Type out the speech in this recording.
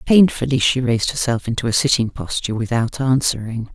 Painfully she raised herself into a sitting posture without answering.